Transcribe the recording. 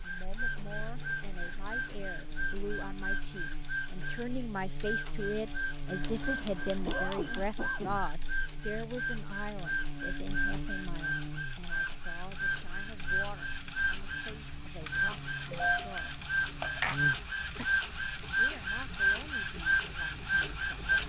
A moment more, and a light air blew on my cheek, and turning my face to it, as if it had been the very breath of God, there was an island within half a mile, and I saw the shine of water on the face of a rock and a shore. We are not the only beings around here,